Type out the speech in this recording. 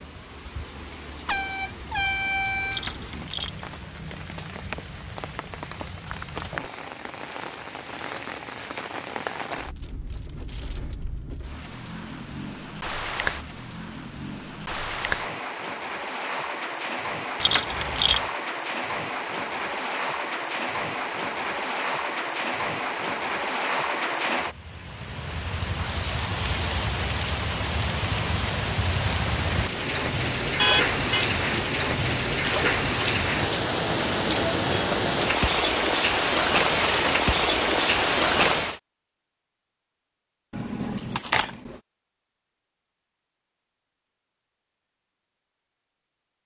(no speech)